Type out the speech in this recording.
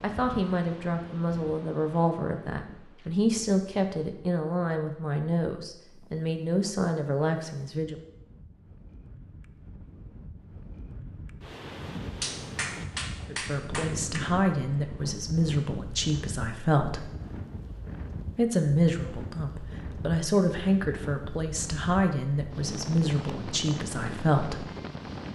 I thought he might have dropped the muzzle of the revolver at that, but he still kept it in a line with my nose and made no sign of relaxing his vigil. For a place to hide in that was as miserable and cheap as I felt. It's a miserable dump, but I sort of hankered for a place to hide in that was as miserable and cheap as I felt.